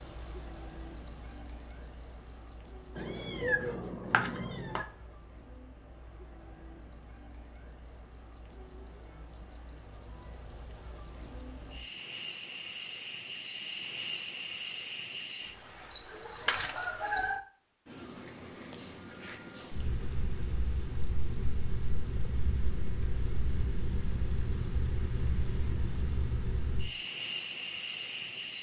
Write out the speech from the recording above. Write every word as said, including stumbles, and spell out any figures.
(no speech)